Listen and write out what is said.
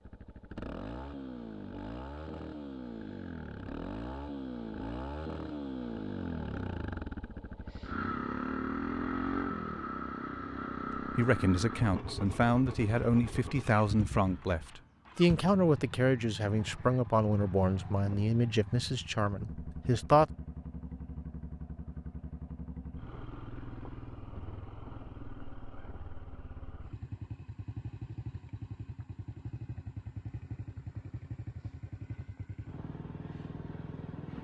He reckoned his accounts and found that he had only 50,000 francs left. The encounter with the carriages having sprung upon Winterbourne's mind the image of Mrs. Charman, his thought